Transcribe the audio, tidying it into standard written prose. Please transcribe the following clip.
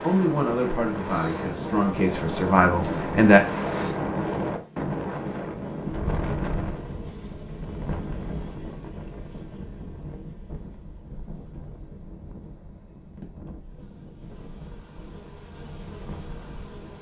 Only one other part of the body has a strong case for survival, and that